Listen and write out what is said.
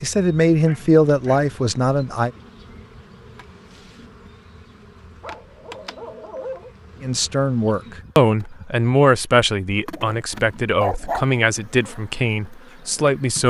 He said it made him feel that life was not an in stern work. And more especially the unexpected oath, coming as it did from Cain, slightly so